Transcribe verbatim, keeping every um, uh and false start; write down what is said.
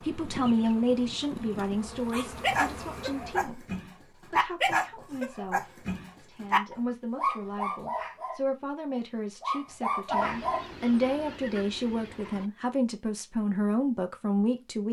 People tell me young ladies shouldn't be writing stories, and it's not genteel. But how can I help myself? Hand and was the most reliable, so her father made her his chief secretary, and day after day she worked with him, having to postpone her own book from week to week.